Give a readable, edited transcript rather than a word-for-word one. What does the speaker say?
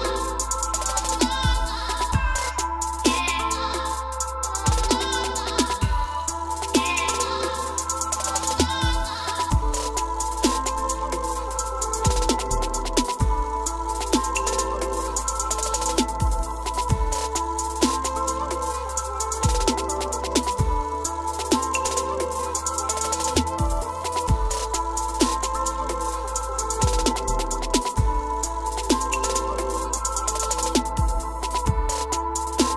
(no speech)